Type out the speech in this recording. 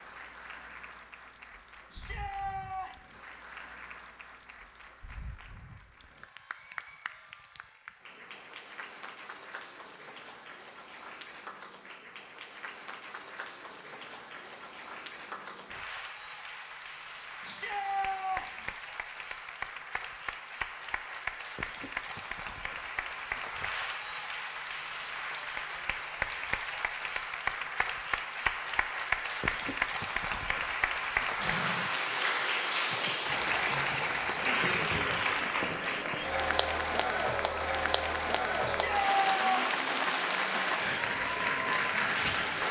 Shit!